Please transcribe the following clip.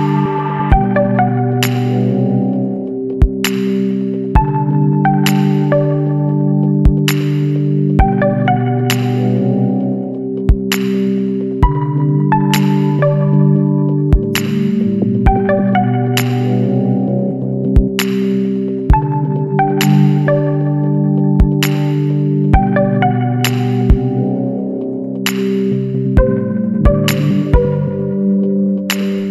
(no speech)